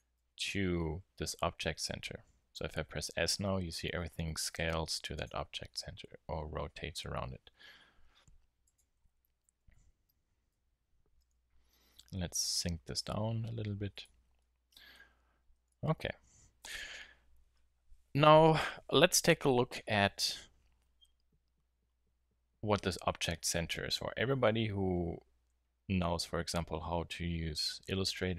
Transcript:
to this object center. So if I press S now, you see everything scales to that object center or rotates around it. Let's sink this down a little bit. Okay. Now let's take a look at what this object center is for. Everybody who knows, for example, how to use Illustrator